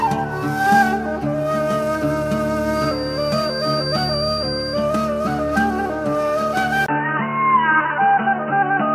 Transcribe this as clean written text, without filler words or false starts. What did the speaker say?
(no speech)